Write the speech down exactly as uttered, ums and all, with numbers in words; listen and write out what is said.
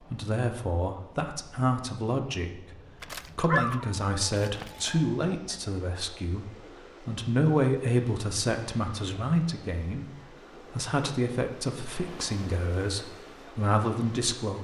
and therefore that art of logic, coming, as I said, too late to the rescue, and no way able to set matters right again, has had the effect of fixing errors rather than disclosing